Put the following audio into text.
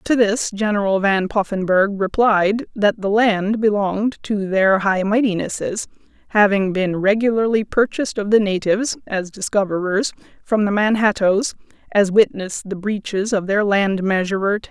To this, General Van Poffenburgh replied that the land belonged to their High Mightinesses, having been regularly purchased of the natives, as discoverers, from the Manhattoes, as witness the breaches of their land measurer